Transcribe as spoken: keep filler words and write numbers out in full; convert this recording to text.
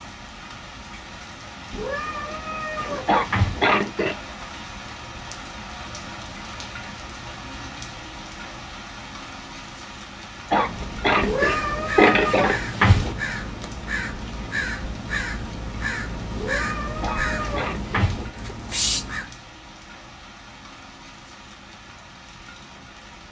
(no speech)